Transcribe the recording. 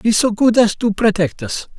is so good as to protect us.